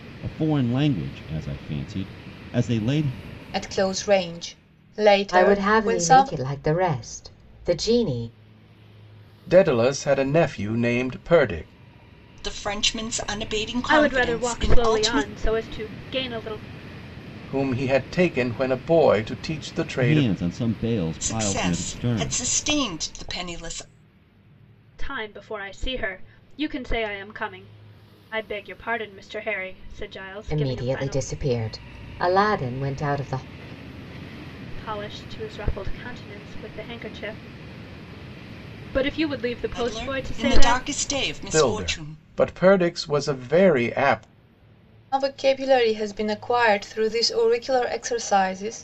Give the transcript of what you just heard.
a foreign language, as I fancied, as they laid at close range. Later, I would have thee make it like the rest. The genie. Daedalus had a nephew named Perdix. The Frenchman's unabating confidence. I would rather walk slowly on, so as to gain a little. Whom he had taken when a boy to teach the trade hands on some bales piled near the stern. Had sustained the penniless. Time before I see her. You can say I am coming. I beg your pardon, Mr. Harry, said Giles. Immediately disappeared. Aladdin went out of the polished to his ruffled countenance with the handkerchief. But if you would leave the postboy to say that. In the darkest day of misfortune. But Perdix was a very apt. Our vocabulary has been acquired through these auricular exercises.